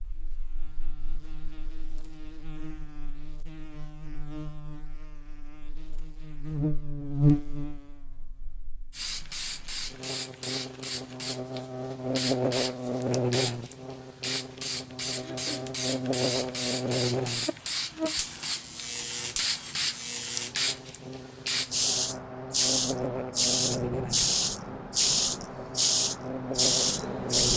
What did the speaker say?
(no speech)